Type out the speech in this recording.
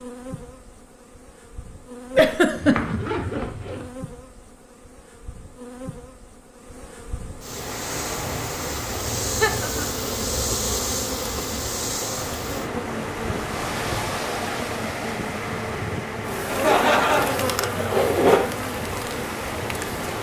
(no speech)